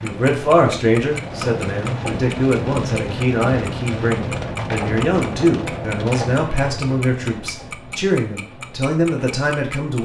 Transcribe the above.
You've read far, stranger, said the man, for Dick, who at once had a keen eye and a keen brain. And you're young, too. Generals now passed among their troops, cheering them, telling them that the time had come to